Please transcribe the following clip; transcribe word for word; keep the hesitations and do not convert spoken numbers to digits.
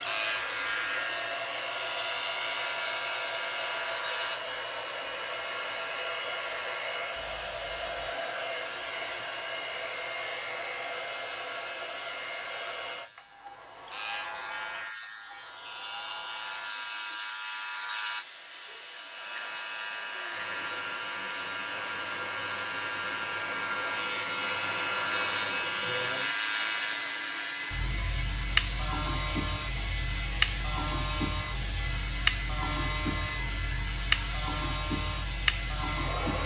(no speech)